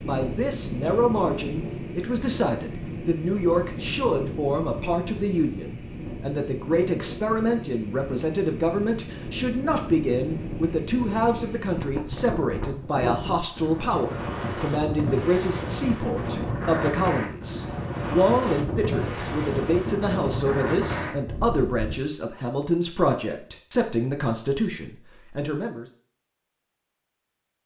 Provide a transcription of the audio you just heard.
By this narrow margin it was decided that New York should form a part of the Union, and that the great experiment in representative government should not begin with the two halves of the country separated by a hostile power commanding the greatest seaport of the colonies. Long and bitter were the debates in the House over this and other branches of Hamilton's project, excepting the Constitution, and her members